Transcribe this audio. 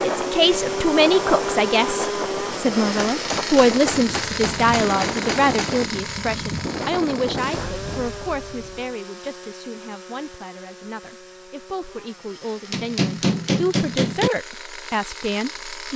"It's a case of too many cooks, I guess," said Marilla, who had listened to this dialogue with a rather guilty expression. "I only wish I could, for of course Miss Barry would just as soon have one platter as another, if both were equally old and genuine." "Do for dessert?" asked Anne.